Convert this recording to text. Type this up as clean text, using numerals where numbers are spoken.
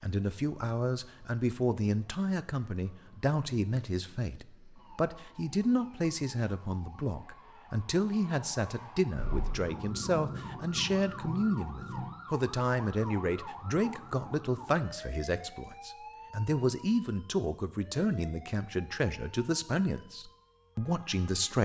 and in a few hours, and before the entire company, Doughty met his fate. But he did not place his head upon the block until he had sat at dinner with Drake himself and shared communion with him. For the time, at any rate, Drake got little thanks for his exploits, and there was even talk of returning the captured treasure to the Spaniards. Watching the stray